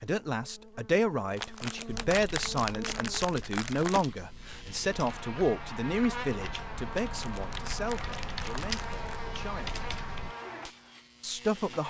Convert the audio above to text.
And at last a day arrived when she could bear the silence and solitude no longer, and set off to walk to the nearest village to beg someone to sell her or lend her a child. Stuff up the